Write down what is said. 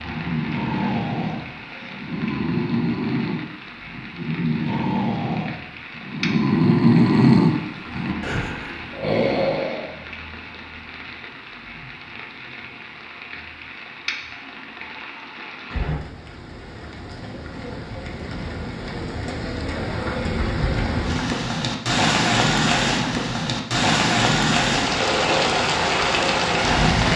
(no speech)